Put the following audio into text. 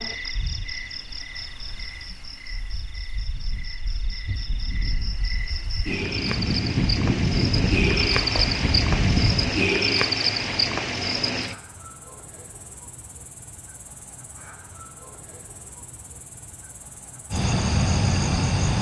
(no speech)